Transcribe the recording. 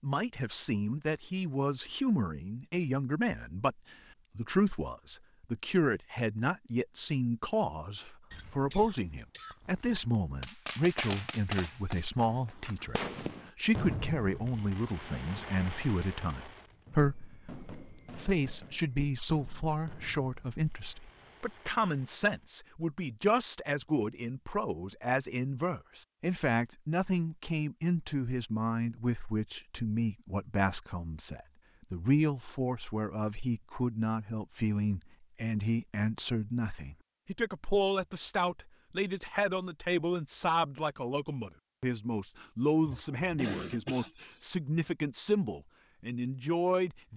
might have seemed that he was humoring a younger man, but the truth was the curate had not yet seen cause for opposing him. At this moment, Rachel entered with a small tea tray. She could carry only little things and a few at a time. Her face should be so far short of interesting. But common sense would be just as good in prose as in verse. In fact, nothing came into his mind with which to meet what Bascombe said, the real force whereof he could not help feeling, and he answered nothing. He took a pull at the stout, laid his head on the table, and sobbed like a locomotive. His most loathsome handiwork, his most significant symbol, and enjoyed